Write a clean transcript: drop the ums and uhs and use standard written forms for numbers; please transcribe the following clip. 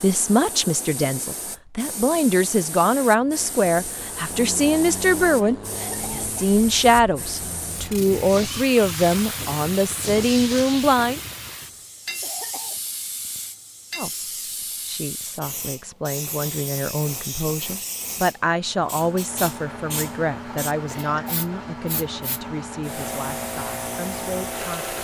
This much, Mr. Denzil, that Blinders has gone around the square after seeing Mr. Berwin, and has seen shadows, 2 or 3 of them on the sitting room blind. Oh, she softly explained, wondering at her own composure. But I shall always suffer from regret that I was not in a condition to receive his last thought from his